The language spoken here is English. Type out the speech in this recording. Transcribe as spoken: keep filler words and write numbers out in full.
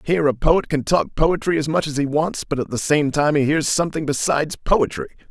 Here a poet can talk poetry as much as he wants, but at the same time he hears something besides poetry.